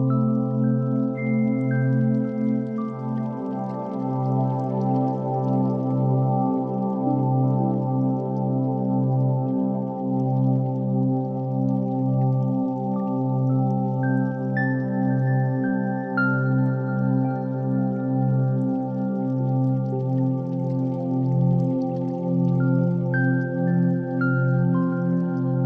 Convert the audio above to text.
(no speech)